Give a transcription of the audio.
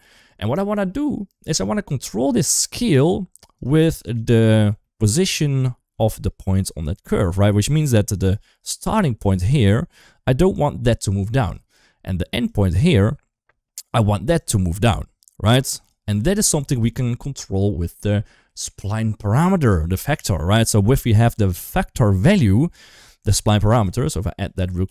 And what I want to do is I want to control this scale with the position of the points on that curve, right? Which means that the starting point here, I don't want that to move down. And the end point here, I want that to move down, right? And that is something we can control with the spline parameter, the vector, right? So if we have the vector value, the spline parameter, so if I add that real